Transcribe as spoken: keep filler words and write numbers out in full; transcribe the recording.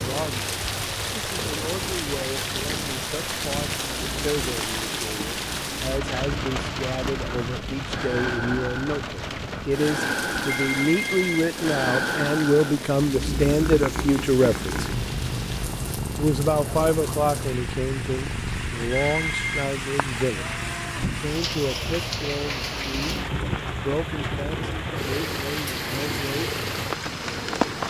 Run. This is an ordinary way of collecting such parts of survey material as has been scattered over each day in your notebook. It is to be neatly written out and will become the standard of future reference. It was about five o'clock when he came to the long, straggling village. He came to a thick-grown tree, broken fence, great lane of no road.